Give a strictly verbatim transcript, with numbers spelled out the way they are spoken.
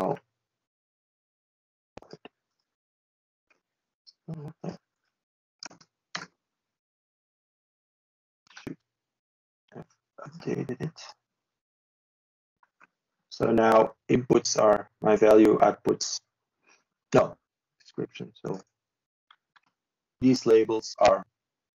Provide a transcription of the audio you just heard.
Mm-hmm. Updated it. So now inputs are my value, outputs, no, description. So these labels are